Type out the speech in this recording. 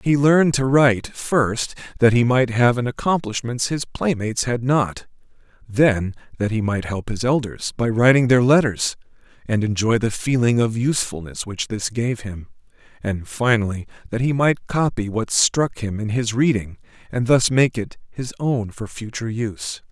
He learned to write, first, that he might have an accomplishments his playmates had not, then that he might help his elders by writing their letters, and enjoy the feeling of usefulness which this gave him, and finally that he might copy what struck him in his reading, and thus make it his own for future use.